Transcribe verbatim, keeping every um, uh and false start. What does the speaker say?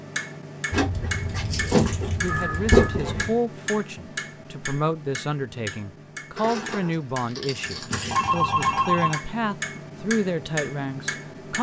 who had risked his whole fortune to promote this undertaking, called for a new bond issue. This was clearing a path through their tight ranks.